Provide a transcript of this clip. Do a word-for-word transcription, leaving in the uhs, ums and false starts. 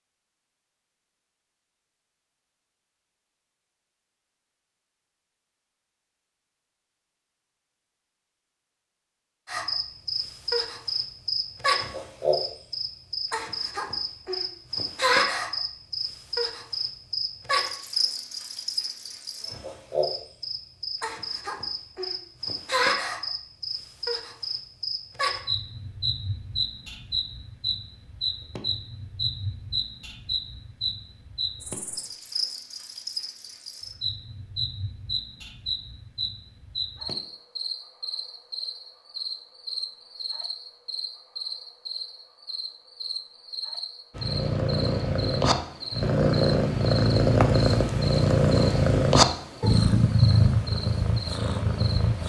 (no speech)